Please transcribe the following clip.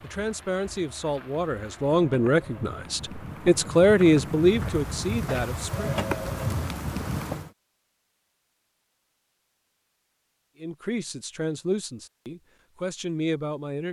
The transparency of salt water has long been recognized. Its clarity is believed to exceed that of spring. Increase its translucency. Question me about my interview.